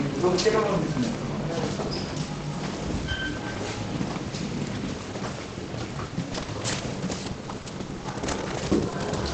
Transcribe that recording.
(no speech)